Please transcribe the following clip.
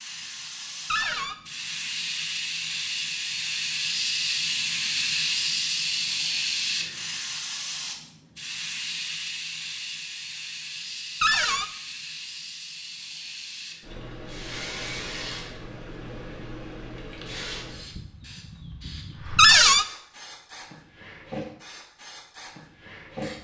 (no speech)